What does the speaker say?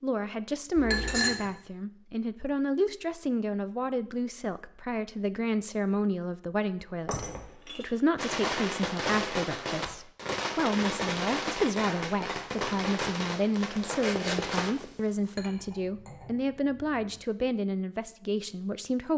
Laura had just emerged from her bathroom, and had put on a loose dressing-gown of wadded blue silk prior to the grand ceremonial of the wedding toilet, which was not to take place until after breakfast. "Well, Miss Laura, it is rather wet," replied Mrs. Madden in a conciliating tone. "Risen for them to do, and they have been obliged to abandon an investigation which seemed hopeless.